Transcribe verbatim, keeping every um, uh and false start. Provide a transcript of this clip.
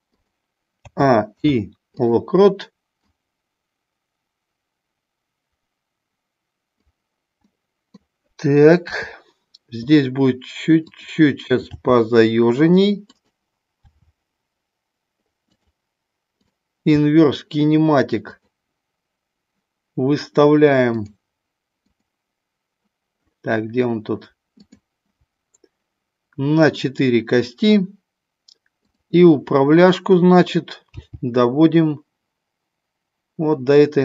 А і полукрут так. Здесь будет чуть-чуть сейчас позаеженней. Inverse Kinematic выставляем. Так, где он тут? На четыре кости. И управляшку, значит, доводим вот до этой